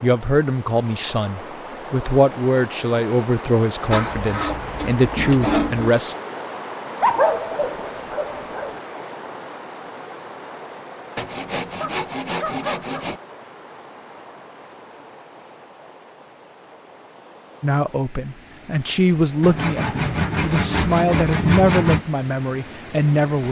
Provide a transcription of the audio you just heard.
You have heard him call me son. With what words shall I overthrow his confidence in the truth and rest? Now open, and she was looking at me with a smile that has never left my memory and never will.